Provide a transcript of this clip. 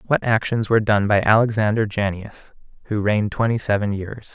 What actions were done by Alexander Jannaeus, who reigned 27 years?